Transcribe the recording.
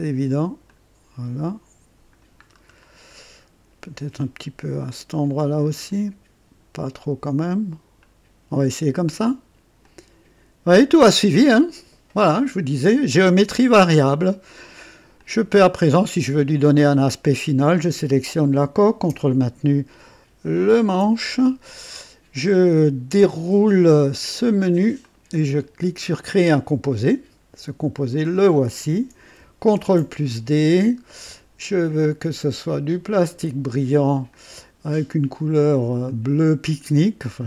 C'est évident. Voilà. Peut-être un petit peu à cet endroit-là aussi. Pas trop quand même. On va essayer comme ça. Oui, tout a suivi, hein. Voilà, je vous disais, géométrie variable. Je peux à présent, si je veux lui donner un aspect final, je sélectionne la coque, contrôle maintenu, le manche. Je déroule ce menu et je clique sur créer un composé. Ce composé, le voici. CTRL plus D. Je veux que ce soit du plastique brillant avec une couleur bleu pique-nique. Enfin,